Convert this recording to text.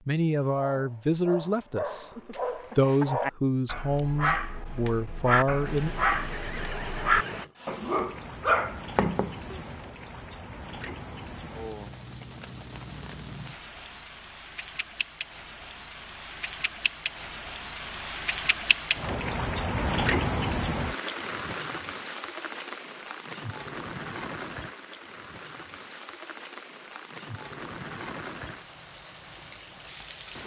Many of our visitors left us. Those whose homes were far in...